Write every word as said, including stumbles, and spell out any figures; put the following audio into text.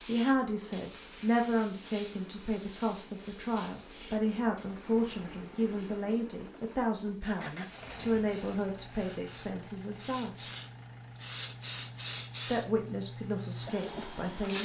He had, he said, never undertaken to pay the cost of the trial, but he had unfortunately given the lady a thousand pounds to enable her to pay the expenses herself. That witness could not escape by paying